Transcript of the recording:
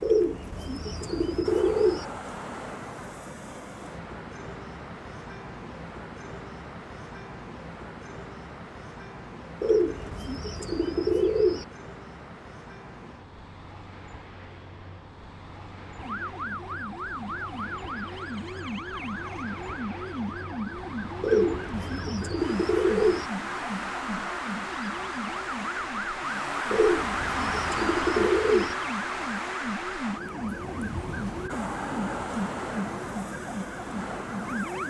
(no speech)